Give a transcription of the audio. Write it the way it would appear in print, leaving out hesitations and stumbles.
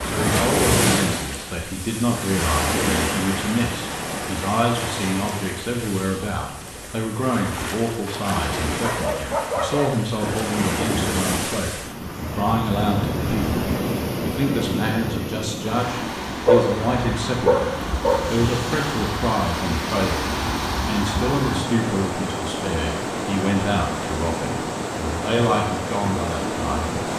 But he did not realise where he was to miss. His eyes were seeing objects everywhere about. They were growing to awful size and threatening him. He saw himself holding a beast around the throat and crying aloud to the people, "You think this man's a just judge? He is a whited sepulchre." There was a fretful cry from the cradle, and still in the stupor of his despair, he went out to Roping. The daylight had gone by that time,